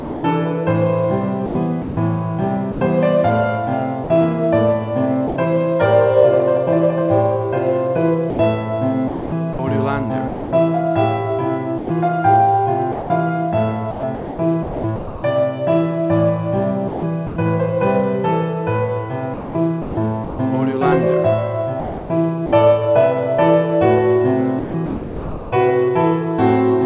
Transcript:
(no speech)